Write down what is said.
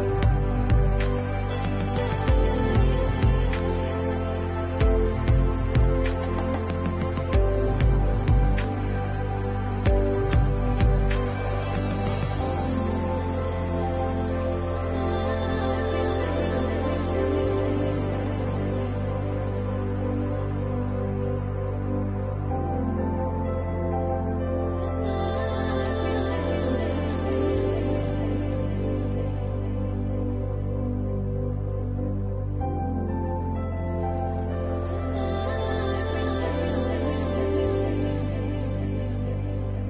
(no speech)